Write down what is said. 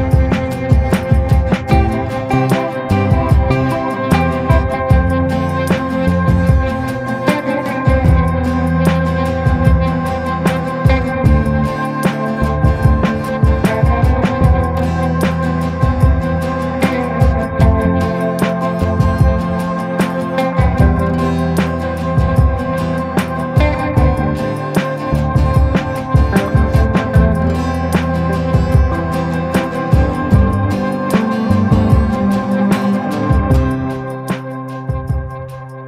(no speech)